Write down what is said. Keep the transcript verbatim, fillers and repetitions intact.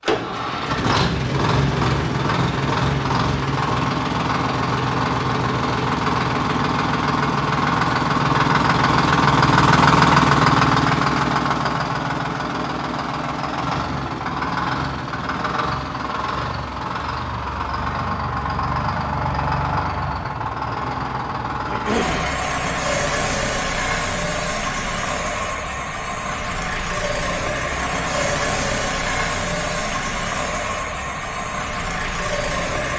(no speech)